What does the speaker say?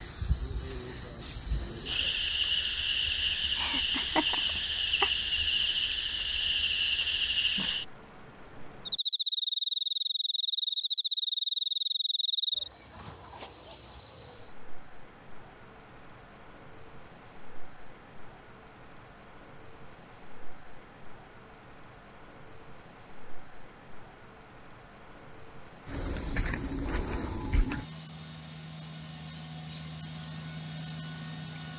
(no speech)